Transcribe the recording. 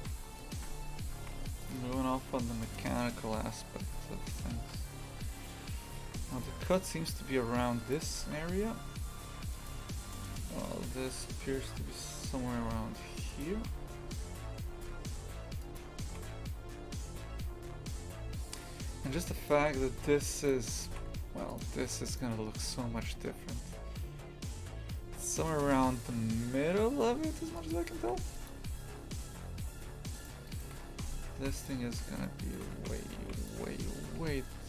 Moving off on the mechanical aspects of things. Now the cut seems to be around this area. Well, this appears to be somewhere around here. And just the fact that this is, well, this is gonna look so much different. Somewhere around the middle of it, as much as I can tell. This thing is gonna be way